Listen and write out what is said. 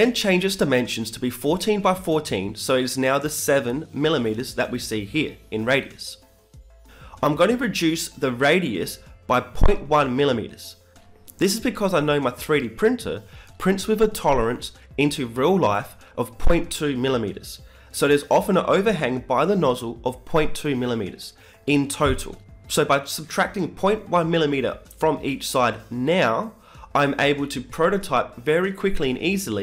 and change its dimensions to be 14 by 14, so it is now the 7mm that we see here in radius. I'm going to reduce the radius by 0.1mm. This is because I know my 3D printer prints with a tolerance into real life of 0.2mm, so there's often an overhang by the nozzle of 0.2mm in total. So by subtracting 0.1mm from each side now, I'm able to prototype very quickly and easily